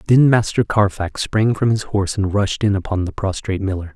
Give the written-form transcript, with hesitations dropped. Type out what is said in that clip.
Then Master Carfax sprang from his horse and rushed in upon the prostrate miller.